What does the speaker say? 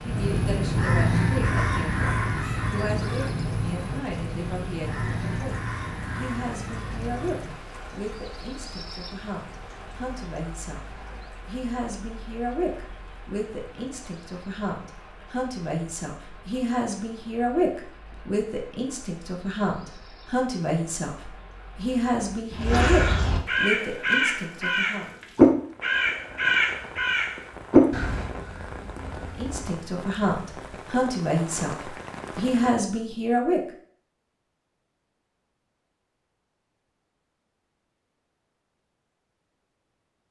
И дальше do I speak? Yeah, right, they from here. He has been here with the instinct of hunt by himself. He has been here awake with the instinct of hunting by himself. He has been here awake with the instinct of hunting by himself. He has been here awake with the instinct of hunting by himself. He has been here awake.